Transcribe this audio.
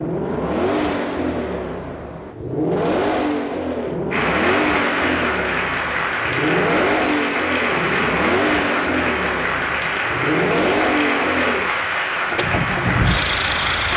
(no speech)